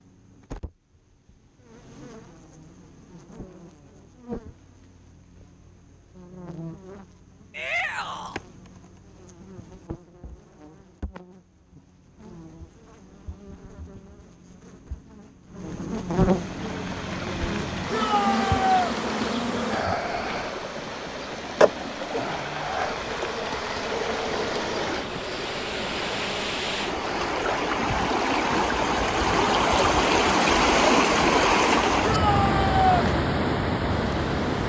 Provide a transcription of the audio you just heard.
(no speech)